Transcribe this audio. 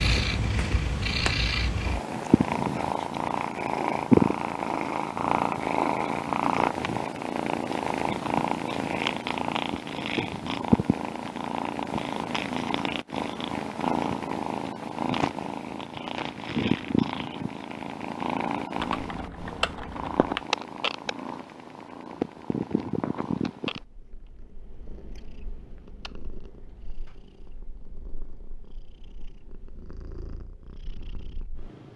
(no speech)